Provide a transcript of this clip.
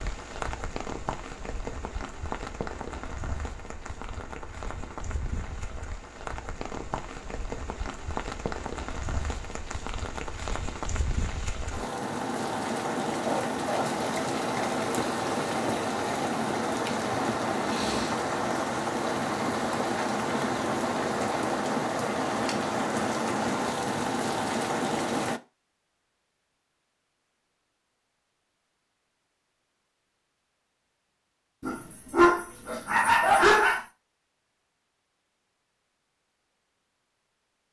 (no speech)